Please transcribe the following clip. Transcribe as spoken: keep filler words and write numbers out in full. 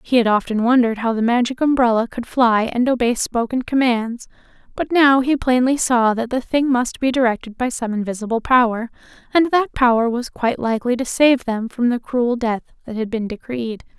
He had often wondered how the magic umbrella could fly and obey spoken commands, but now he plainly saw that the thing must be directed by some invisible power, and that power was quite likely to save them from the cruel death that had been decreed.